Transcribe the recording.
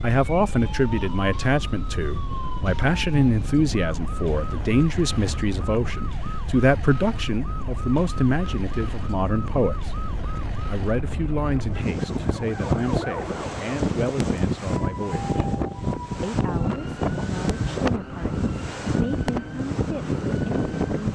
I have often attributed my attachment to, my passion and enthusiasm for, the dangerous mysteries of ocean, to that production of the most imaginative of modern poets. I read a few lines in haste to say that I am safe and well advanced on my voyage. 8 hours of large dinner party made him unfit for anything